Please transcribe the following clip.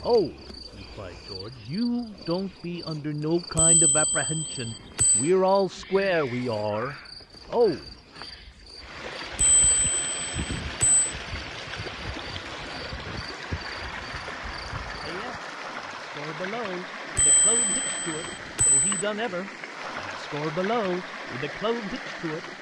Oh, replied George, you don't be under no kind of apprehension. We're all square, we are. Oh. Score below with a clove hitch to it, so he done ever. And a score below with a clove hitch to it,